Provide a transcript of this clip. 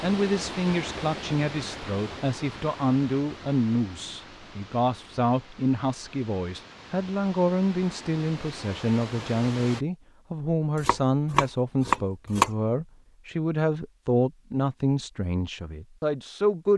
and with his fingers clutching at his throat as if to undo a noose, he gasps out in husky voice, "Had Llangorren been still in possession of the young lady of whom her son has often spoken to her, she would have thought nothing strange of it. I'd so good